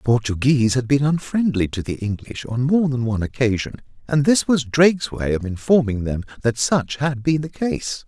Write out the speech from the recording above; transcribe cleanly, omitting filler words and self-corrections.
Portuguese had been unfriendly to the English on more than one occasion, and this was Drake's way of informing them that such had been the case.